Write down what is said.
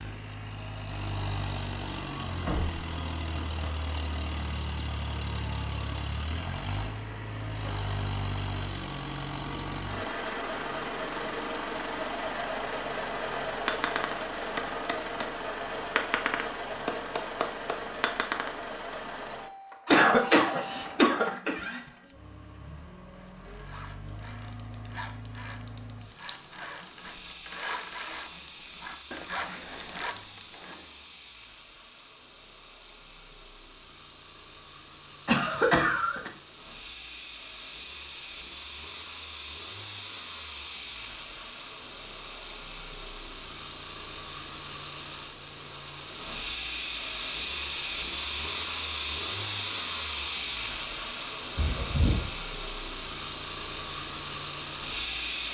(no speech)